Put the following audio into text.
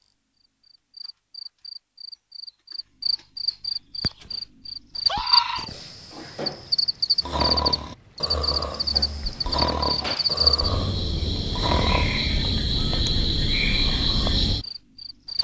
(no speech)